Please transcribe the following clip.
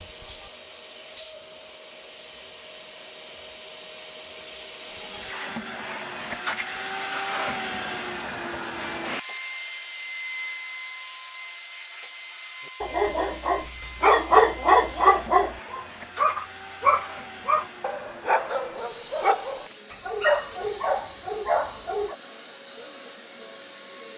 (no speech)